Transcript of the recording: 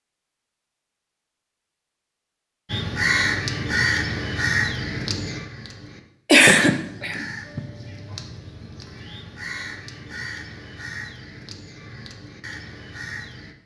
(no speech)